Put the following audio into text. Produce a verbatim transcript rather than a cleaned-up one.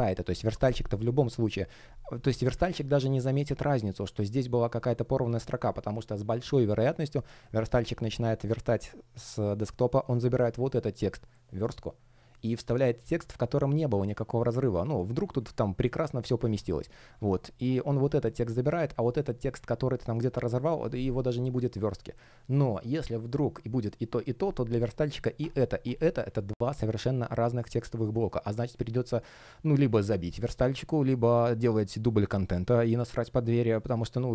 это. То есть верстальщик-то в любом случае, то есть верстальщик даже не заметит разницу, что здесь была какая-то порванная строка, потому что с большой вероятностью верстальщик начинает верстать с десктопа, он забирает вот этот текст, верстку, и вставляет текст, в котором не было никакого разрыва. Ну, вдруг тут там прекрасно все поместилось. Вот. И он вот этот текст забирает, а вот этот текст, который ты там где-то разорвал, его даже не будет в верстке. Но если вдруг и будет и то, и то, то для верстальщика и это, и это, это два совершенно разных текстовых блока. А значит, придется, ну, либо забить верстальщику, либо делать дубль контента и насрать под двери, потому что, ну,